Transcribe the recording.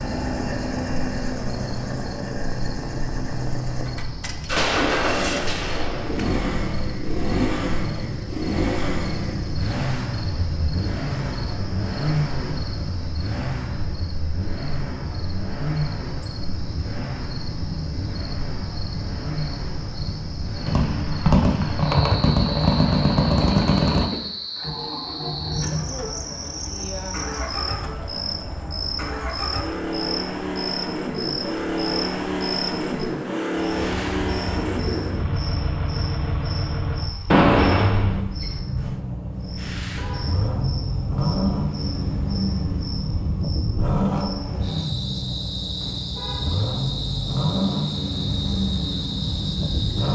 (no speech)